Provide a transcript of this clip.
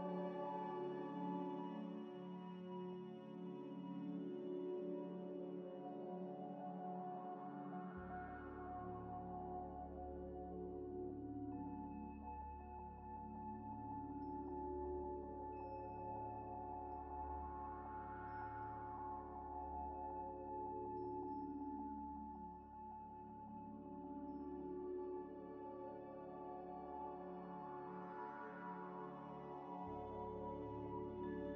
(no speech)